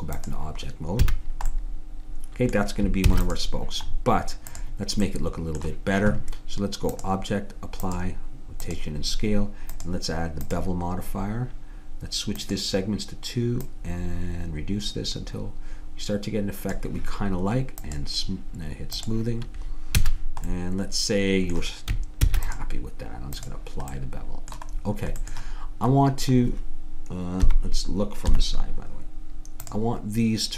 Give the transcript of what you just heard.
go back into object mode. Okay, that's going to be one of our spokes, but let's make it look a little bit better. So let's go Object, Apply, Rotation and Scale, and let's add the bevel modifier. Let's switch this segments to 2 and reduce this until we start to get an effect that we kind of like, and hit smoothing. And let's say you were happy with that. I'm just going to apply the bevel. Okay, I want to, let's look from the side, by the way. I want these to